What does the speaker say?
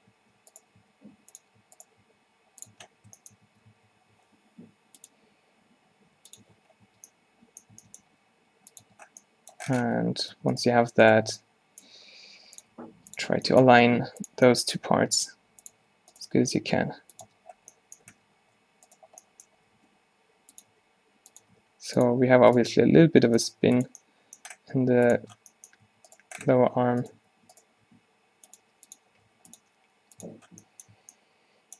And once you have that, try to align those two parts as good as you can. So we have obviously a little bit of a spin in the lower arm.